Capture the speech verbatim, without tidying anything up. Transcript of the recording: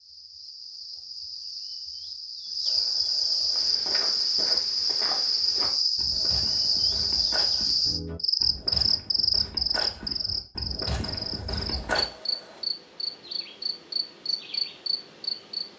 (no speech)